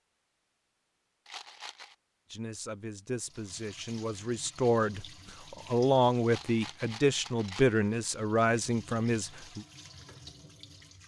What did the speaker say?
Of his disposition was restored, along with the additional bitterness arising from his